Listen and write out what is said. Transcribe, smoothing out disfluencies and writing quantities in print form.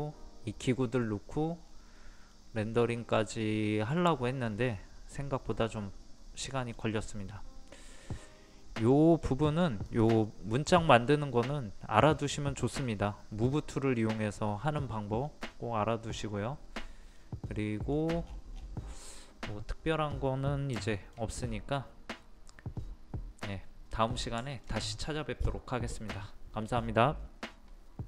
이 기구들 넣고 렌더링까지 하려고 했는데 생각보다 좀 시간이 걸렸습니다. 요 부분은 요 문짝 만드는 거는 알아두시면 좋습니다. 무브 툴을 이용해서 하는 방법 꼭 알아두시고요. 그리고 뭐 특별한 거는 이제 없으니까 다음 시간에 다시 찾아뵙도록 하겠습니다. 감사합니다.